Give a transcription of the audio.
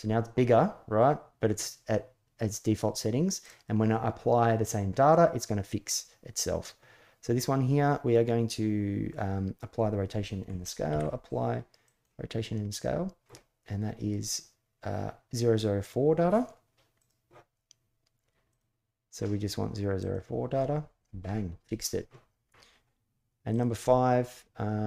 So now it's bigger, right? But it's at its default settings. And when I apply the same data, it's going to fix itself. So this one here, we are going to apply the rotation and the scale, apply rotation and scale. And that is 004 data. So we just want 004 data. Bang, fixed it. And number 5,